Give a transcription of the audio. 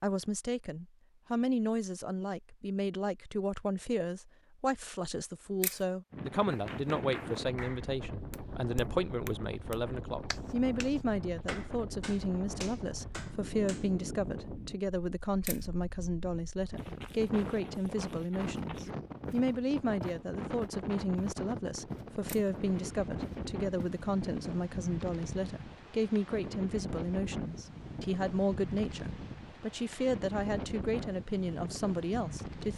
I was mistaken. How many noises unlike be made like to what one fears? Why flutters the fool so? The Commandant did not wait for a second invitation, and an appointment was made for 11 o'clock. You may believe, my dear, that the thoughts of meeting Mr. Lovelace, for fear of being discovered, together with the contents of my cousin Dolly's letter, gave me great and visible emotions. You may believe, my dear, that the thoughts of meeting Mr. Lovelace, for fear of being discovered, together with the contents of my cousin Dolly's letter, gave me great and visible emotions. He had more good nature, but she feared that I had too great an opinion of somebody else to